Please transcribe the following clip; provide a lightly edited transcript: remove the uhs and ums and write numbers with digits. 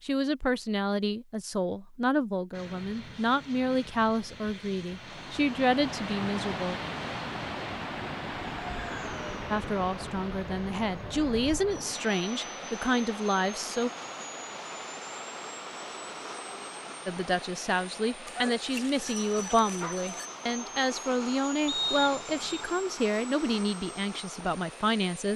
She was a personality, a soul, not a vulgar woman, not merely callous or greedy. She dreaded to be miserable. After all, stronger than the head. Julie, isn't it strange? The kind of lives so... said the Duchess savagely, and that she's missing you abominably. And as for Leone, well, if she comes here, nobody need be anxious about my finances.